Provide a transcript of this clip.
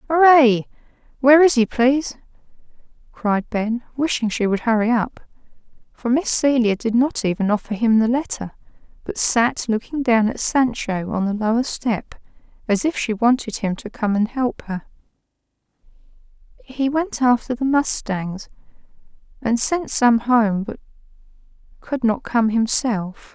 "Hooray! Where is he, please?" cried Ben, wishing she would hurry up. For Miss Celia did not even offer him the letter, but sat looking down at Sancho on the lower step, as if she wanted him to come and help her. "He went after the mustangs, and sent some home, but could not come himself."